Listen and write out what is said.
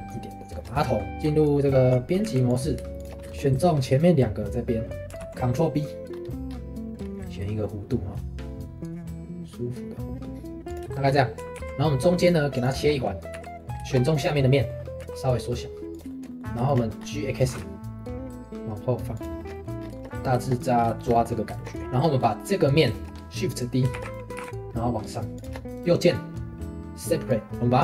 一点的这个马桶，进入这个编辑模式，选中前面2个这边 ，Ctrl B， 选一个弧度哈，舒服的弧度，大概这样。然后我们中间呢给它切一环，选中下面的面，稍微缩小，然后我们 GX 往后放，大致抓这个感觉。然后我们把这个面 Shift D， 然后往上，右键 Separate， 我们把它